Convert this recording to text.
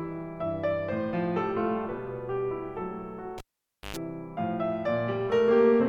(no speech)